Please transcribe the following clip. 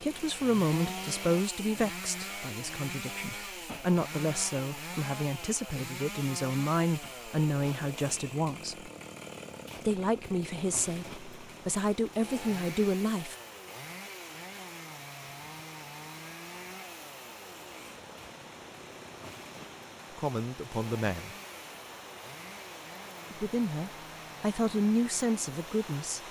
Kit was for a moment disposed to be vexed by this contradiction, and not the less so from having anticipated it in his own mind and knowing how just it was. They like me for his sake, as I do everything I do in life. Comment upon the man. Within her, I felt a new sense of the goodness